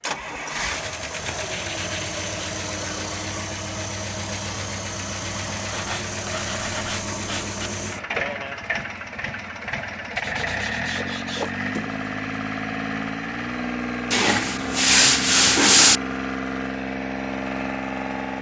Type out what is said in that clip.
(no speech)